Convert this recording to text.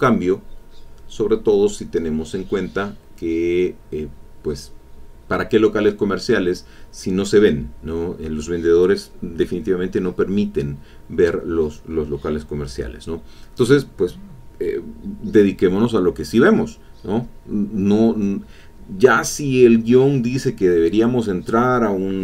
cambio, sobre todo si tenemos en cuenta que pues ¿para qué locales comerciales si no se ven, ¿no? Los vendedores definitivamente no permiten ver los locales comerciales, ¿no? Entonces, pues, dediquémonos a lo que sí vemos, ¿no? Ya si el guión dice que deberíamos entrar a un